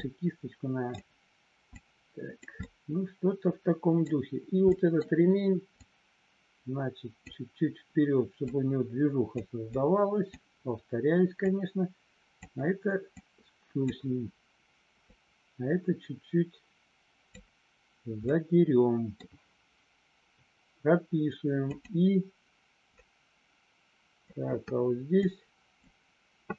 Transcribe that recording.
кисточку на... Так, ну что-то в таком духе. И вот этот ремень, значит, чуть-чуть вперед, чтобы у него движуха создавалась. Повторяюсь, конечно. А это спустим. А это чуть-чуть задерем. Прописываем. И так, а вот здесь